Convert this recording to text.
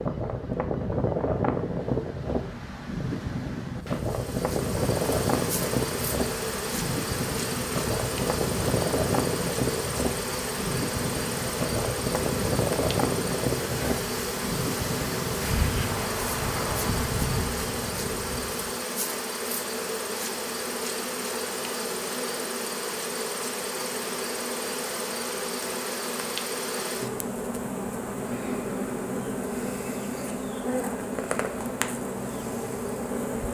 (no speech)